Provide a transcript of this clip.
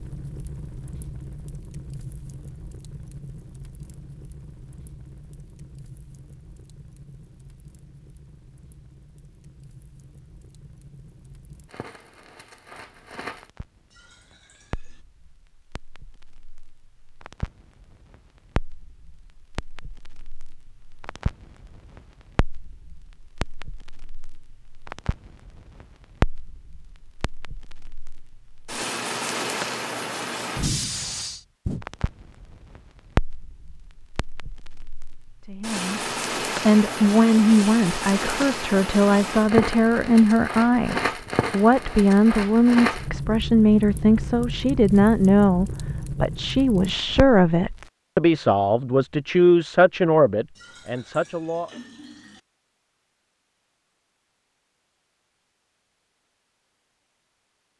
And when he went, I cursed her till I saw the terror in her eyes. What beyond the woman's expression made her think so, she did not know, but she was sure of it. To be solved was to choose such an orbit and such a law.